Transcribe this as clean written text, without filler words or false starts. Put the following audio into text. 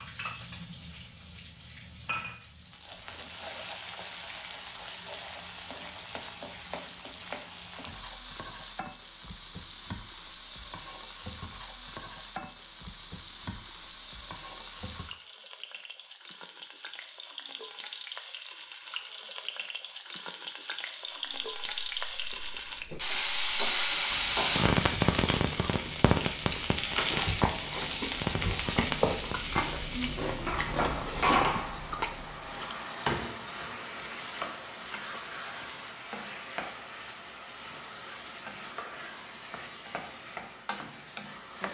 (no speech)